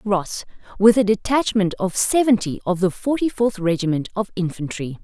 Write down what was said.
Ross, with a detachment of 70 of the 44th Regiment of Infantry.